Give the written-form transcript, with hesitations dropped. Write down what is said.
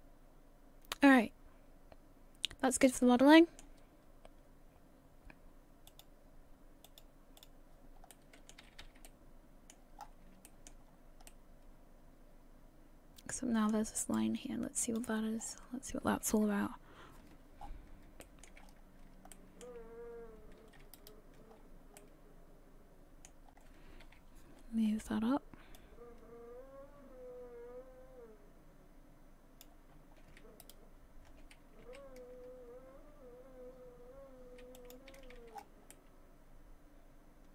Alright. That's good for the modelling. So now there's this line here. Let's see what that is. Let's see what that's all about. Move that up.